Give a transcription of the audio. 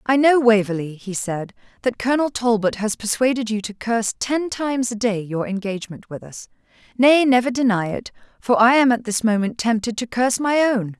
"I know, Waverley," he said, "that Colonel Talbot has persuaded you to curse 10 times a day your engagement with us. Nay, never deny it, for I am at this moment tempted to curse my own.